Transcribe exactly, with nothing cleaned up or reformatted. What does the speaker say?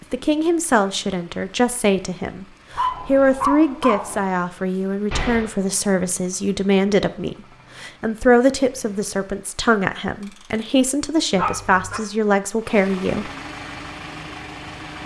If the king himself should enter, just say to him, 'Here are three gifts I offer you in return for the services you demanded of me,' and throw the tips of the serpent's tongue at him, and hasten to the ship as fast as your legs will carry you."